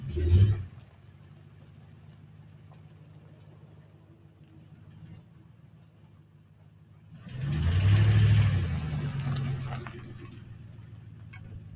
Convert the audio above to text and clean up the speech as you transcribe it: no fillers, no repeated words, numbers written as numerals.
(no speech)